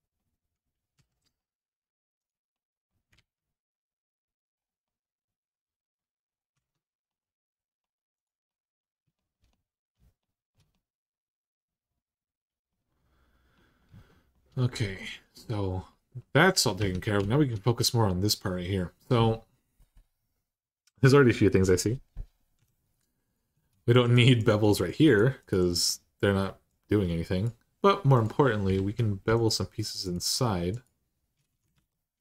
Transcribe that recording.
Okay, so that's all taken care of. Now we can focus more on this part right here. So there's already a few things I see. We don't need bevels right here because they're not doing anything. But more importantly, we can bevel some pieces inside.